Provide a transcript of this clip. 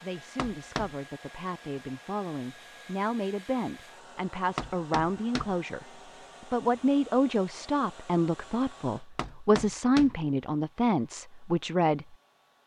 They soon discovered that the path they had been following now made a bend and passed around the enclosure. But what made Ojo stop and look thoughtful was a sign painted on the fence, which read,